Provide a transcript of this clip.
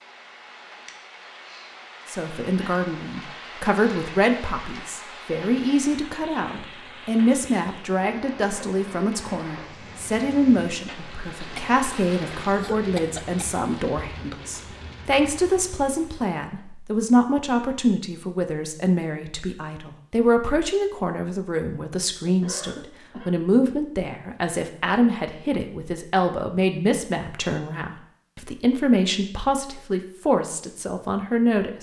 Sofa in the garden room, covered with red poppies, very easy to cut out, and Miss Mapp dragged it dustily from its corner, setting in motion a perfect cascade of cardboard lids and some door handles. Thanks to this pleasant plan, there was not much opportunity for Withers and Mary to be idle. They were approaching the corner of the room where the screen stood, when a movement there, as if Adam had hit it with his elbow, made Miss Mapp turn round. If the information positively forced itself on her notice,